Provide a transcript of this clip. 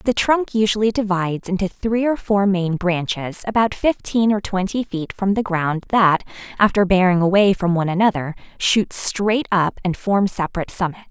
The trunk usually divides into 3 or 4 main branches about 15 or 20 feet from the ground that, after bearing away from one another, shoot straight up and form separate summits.